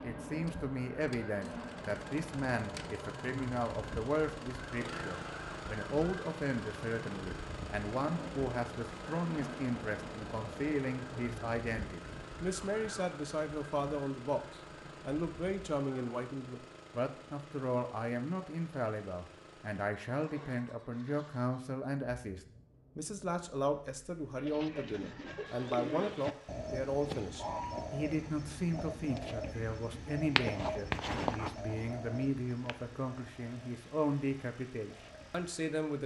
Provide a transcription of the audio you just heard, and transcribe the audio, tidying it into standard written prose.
It seems to me evident that this man is a criminal of the worst description, an old offender certainly, and one who has the strongest interest in concealing his identity. Miss Mary sat beside her father on the box, and looked very charming in white and blue. But after all, I am not infallible, and I shall depend upon your counsel and assist. Mrs. Latch allowed Esther to hurry on with the dinner, and by 1 o'clock they had all finished. He did not seem to think that there was any danger in his being the medium of accomplishing his own decapitation. I can't say them with